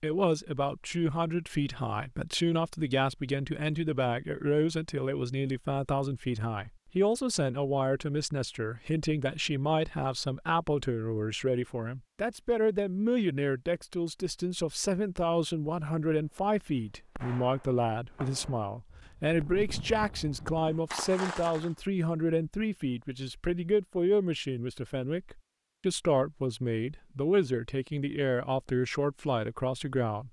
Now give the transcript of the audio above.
It was about 200 feet high, but soon after the gas began to enter the bag, it rose until it was nearly 5,000 feet high. He also sent a wire to Miss Nestor, hinting that she might have some apple turnovers ready for him. "That's better than millionaire Dextel's distance of 7,105 feet, remarked the lad with a smile. "And it breaks Jackson's climb of 7,303 feet, which is pretty good for your machine, Mr. Fenwick." The start was made, the WHIZZER taking the air after a short flight across the ground.